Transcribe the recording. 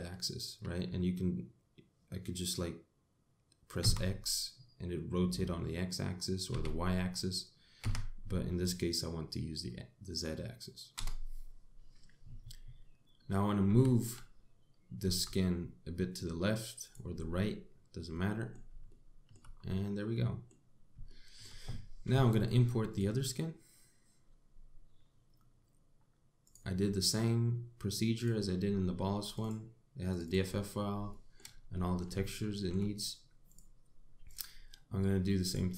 axis, right? And I could just like press X and it rotate on the X axis or the Y axis. But in this case, I want to use the Z axis. Now I want to move the skin a bit to the left or the right, doesn't matter. And there we go. Now I'm going to import the other skin. I did the same procedure as I did in the Ballas one. It has a DFF file and all the textures it needs. I'm going to do the same thing.